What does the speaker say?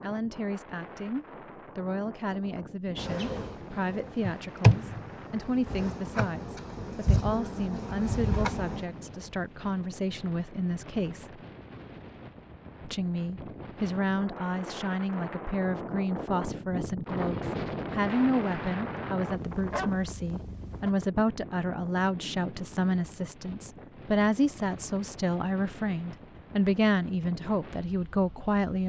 Ellen Terry's acting, the Royal Academy exhibition, private theatricals, and 20 things besides, but they all seemed unsuitable subjects to start conversation with in this case. Watching me, his round eyes shining like a pair of green phosphorescent globes. Having no weapon, I was at the brute's mercy, and was about to utter a loud shout to summon assistance, but as he sat so still I refrained, and began even to hope that he would go quietly